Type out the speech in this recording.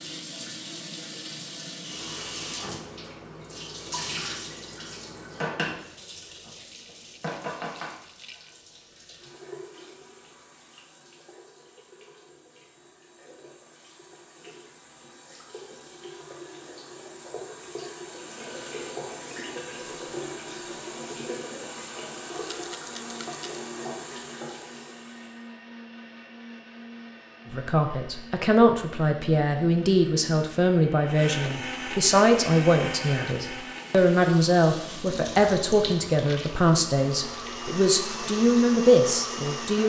A carpet. "I cannot," replied Pierre, who indeed was held firmly by Virginie. "Besides, I won't," he added. Her and Mademoiselle were for ever talking together of the past days. It was, "Do you remember this?" or "Do you